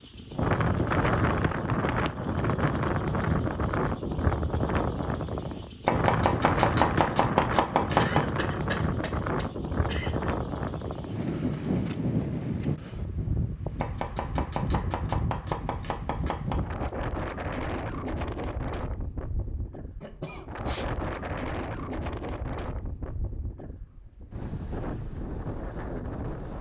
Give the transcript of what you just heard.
(no speech)